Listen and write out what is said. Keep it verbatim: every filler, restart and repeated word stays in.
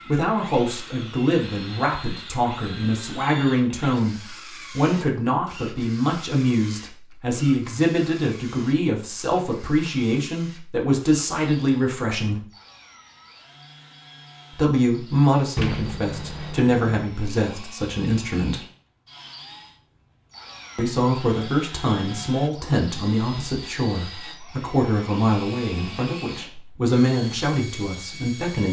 With our host a glib and rapid talker in a swaggering tone, one could not but be much amused, as he exhibited a degree of self-appreciation that was decidedly refreshing. W modestly confessed to never having possessed such an instrument. We saw for the first time a small tent on the opposite shore, a quarter of a mile away, in front of which was a man shouting to us and beckoning